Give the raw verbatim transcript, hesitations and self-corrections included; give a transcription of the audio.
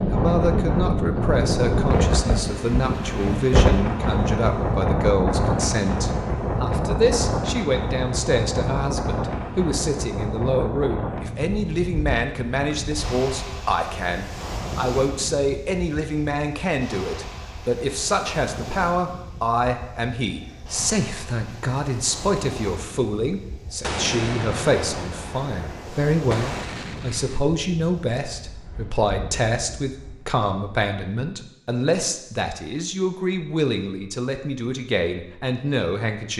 Her mother could not repress her consciousness of the nuptial vision conjured up by the girl's consent. After this, she went downstairs to her husband, who was sitting in the lower room. If any living man can manage this horse, I can. I won't say any living man can do it, but if such has the power, I am he. Safe, thank God, in spite of your fooling, said she, her face on fire. Very well, I suppose you know best, replied Tast with calm abandonment. Unless, that is, you agree willingly to let me do it again, and no handkerchief.